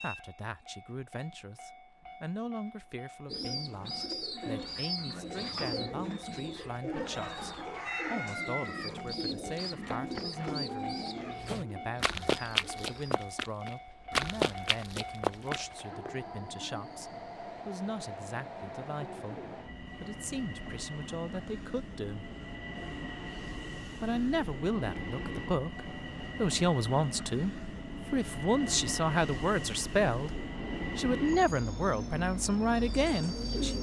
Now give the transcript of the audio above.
After that she grew adventurous, and no longer fearful of being lost, led Amy straight down a long street lined with shops, almost all of which were for the sale of articles in ivory, going about in cabs with the windows drawn up, and now and then making a rush through the drip into shops, was not exactly delightful, but it seemed pretty much all that they could do. But I never will let her look at the book, though she always wants to, for if once she saw how the words are spelled, she would never in the world pronounce them right again, would she?